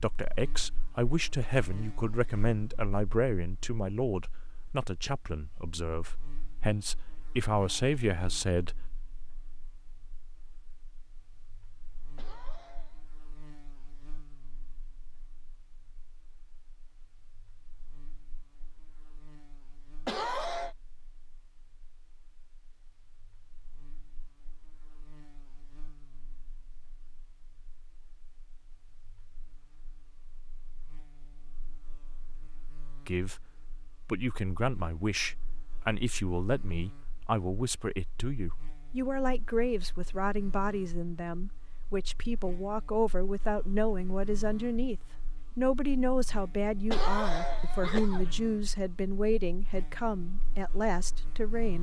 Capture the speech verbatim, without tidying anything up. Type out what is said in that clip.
Doctor X, I wish to heaven you could recommend a librarian to my lord, not a chaplain, observe. Hence, if our Saviour has said, give, but you can grant my wish, and if you will let me, I will whisper it to you. You are like graves with rotting bodies in them, which people walk over without knowing what is underneath. Nobody knows how bad you are, for whom the Jews had been waiting had come at last to reign.